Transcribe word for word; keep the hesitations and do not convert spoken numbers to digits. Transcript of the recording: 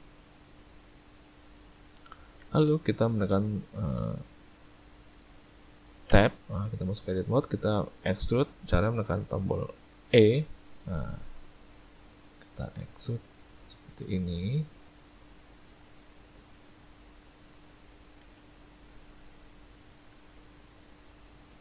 Lalu kita menekan uh, tab, nah, kita masuk ke edit mode, kita extrude, cara menekan tombol E, nah, kita extrude seperti ini.